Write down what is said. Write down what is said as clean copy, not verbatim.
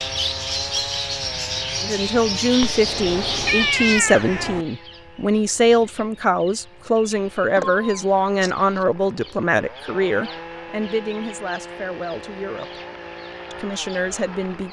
Until June 15, 1817, when he sailed from Cowes, closing forever his long and honorable diplomatic career, and bidding his last farewell to Europe. Commissioners had been